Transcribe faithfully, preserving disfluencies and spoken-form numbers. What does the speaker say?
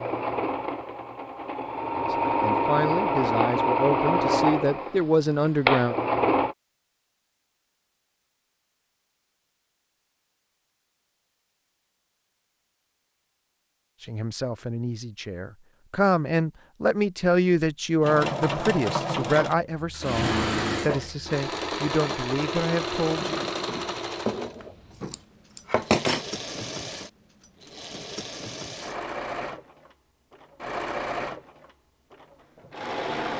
And finally, his eyes were opened to see that there was an underground. Himself in an easy chair. "Come, and let me tell you that you are the prettiest soubrette I ever saw. That is to say, you don't believe what I have told you?"